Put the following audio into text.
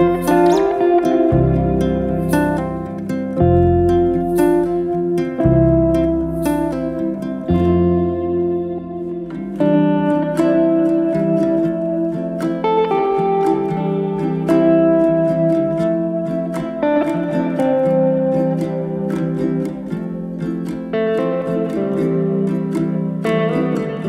(no speech)